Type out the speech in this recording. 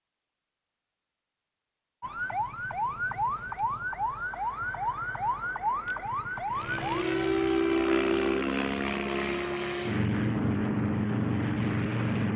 (no speech)